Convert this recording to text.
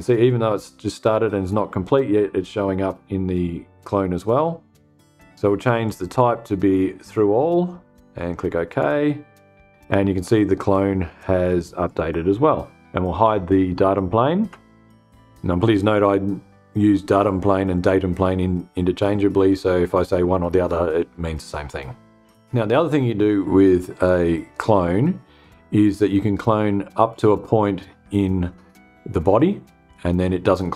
See, even though it's just started and it's not complete yet, it's showing up in the clone as well. So we'll change the type to be through all and click OK. And you can see the clone has updated as well. And we'll hide the datum plane. Now please note I use datum plane and datum plane interchangeably, so if I say one or the other, it means the same thing. Now the other thing you do with a clone is that you can clone up to a point in the body, and then it doesn't